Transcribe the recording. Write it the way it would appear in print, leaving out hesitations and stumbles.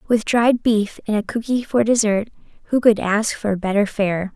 With dried beef and a cookie for dessert, who could ask for better fare?